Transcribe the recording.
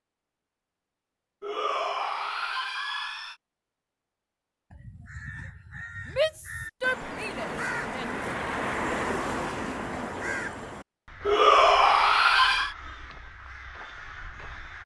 Mr. Penis!